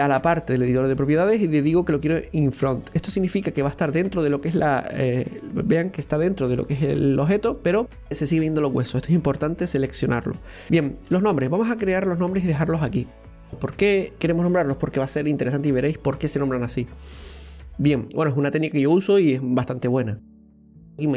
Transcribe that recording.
a la parte del editor de propiedades y le digo que lo quiero in front. Esto significa que va a estar dentro de lo que es vean que está dentro de lo que es el objeto, pero se sigue viendo los huesos. Esto es importante seleccionarlo. Bien, los nombres. Vamos a crear los nombres y dejarlos aquí. ¿Por qué queremos nombrarlos? Porque va a ser interesante y veréis por qué se nombran así. Bien, bueno, es una técnica que yo uso y es bastante buena.